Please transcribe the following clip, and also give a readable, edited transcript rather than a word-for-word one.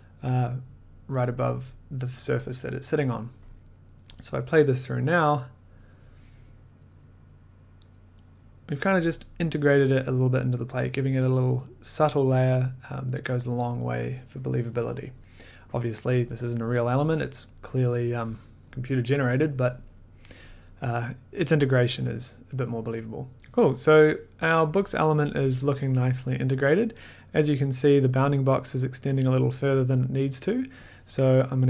right above the surface that it's sitting on. So if I play this through now, we've kind of just integrated it a little bit into the plate, giving it a little subtle layer that goes a long way for believability. Obviously, this isn't a real element, it's clearly computer generated, but its integration is a bit more believable. Cool, so our books element is looking nicely integrated. As you can see, the bounding box is extending a little further than it needs to, so I'm going